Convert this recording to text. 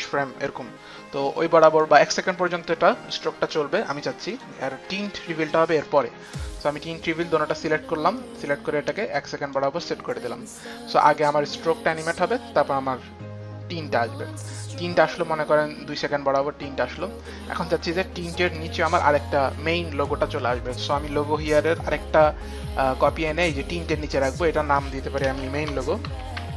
Frame এরকম, তো ওই বরাবর বা 1 সেকেন্ড পর্যন্ত এটা স্ট্রোকটা চলবে আমি চাচ্ছি, আর টিন্ট রিভিলটা হবে এরপরে। সো আমি টিন্ট রিভিল দোনোটা সিলেক্ট করলাম, সিলেক্ট করে এটাকে 1 সেকেন্ড বরাবর সেট করে দিলাম। সো আগে আমার স্ট্রোকটা অ্যানিমেট হবে, তারপর আমার টিন্টটা আসবে। টিন্ট আসলো, মনে করেন 2 সেকেন্ড বরাবর টিন্ট আসলো। এখন চাচ্ছি যে টিন্টের নিচে আমার আরেকটা মেইন লোগোটা চলে আসবে। সো আমি লোগো হিয়ারের আরেকটা কপি এনে এই যে টিন্টের নিচে রাখবো, এটার নাম দিতে পারি আমি মেইন লোগো।